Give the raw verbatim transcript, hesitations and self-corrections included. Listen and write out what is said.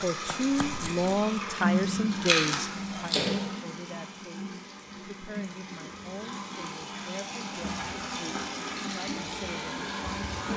For two long, tiresome days, I bent over that page, preparing with my own fingers every guess for clue, so I can say it every time.